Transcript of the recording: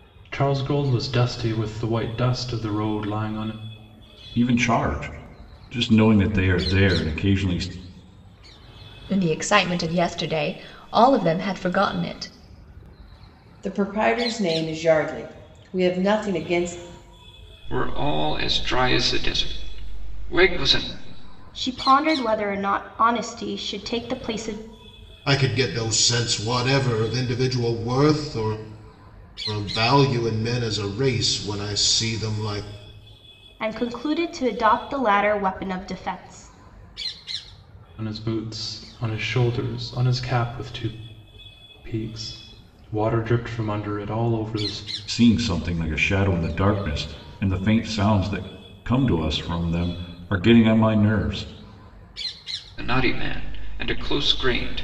Charles Gold was dusty with the white dust of the road lying on it. Even Charge. Just knowing that they are there and occasionally... In the excitement of yesterday, all of them had forgotten it. The proprietor's name is Yardley. We have nothing against... We're all as dry as the desert. Wig was in... She pondered whether or not honesty should take the place of... I could get no sense whatever of individual worth or value in men as a race when I see them like... And concluded to adopt the latter weapon of defense. On his boots, on his shoulders, on his cap with 2 peaks. Water dripped from under it all over this... Seeing something like a shadow in the darkness, and the faint sounds that come to us from them are getting on my nerves. A naughty man, and a close-grained,